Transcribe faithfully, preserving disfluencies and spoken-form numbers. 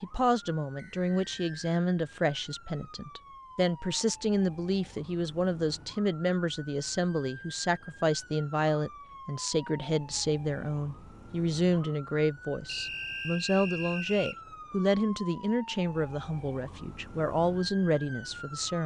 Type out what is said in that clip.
He paused a moment, during which he examined afresh his penitent. Then, persisting in the belief that he was one of those timid members of the assembly who sacrificed the inviolate and sacred head to save their own, he resumed in a grave voice, Mademoiselle de Langeais, who led him to the inner chamber of the humble refuge, where all was in readiness for the ceremony.